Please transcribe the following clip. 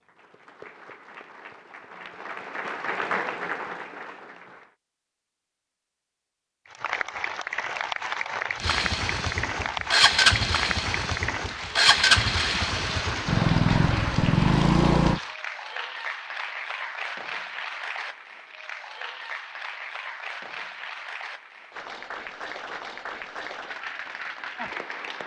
(no speech)